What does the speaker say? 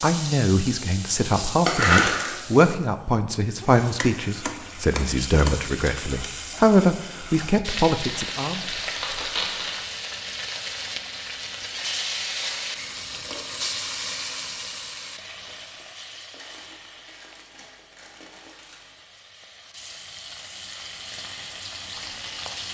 "I know he's going to sit up half the night working up points for his final speeches," said Mrs. Durmot regretfully. "However, we've kept politics at arm's..."